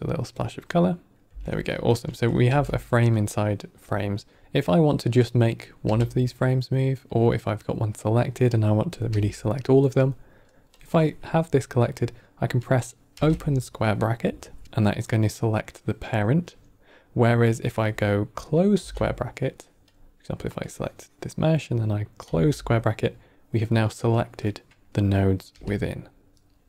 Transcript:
a little splash of color. There we go, awesome. So we have a frame inside frames. If I want to just make one of these frames move, or if I've got one selected and I want to really select all of them, if I have this selected, I can press open square bracket, and that is going to select the parent. Whereas if I go close square bracket, for example, if I select this mesh and then I close square bracket, we have now selected the nodes within.